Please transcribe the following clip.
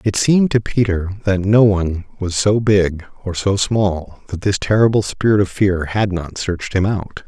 It seemed to Peter that no one was so big or so small that this terrible spirit of fear had not searched him out.